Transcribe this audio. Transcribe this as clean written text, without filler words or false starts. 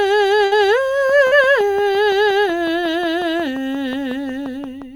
(no speech)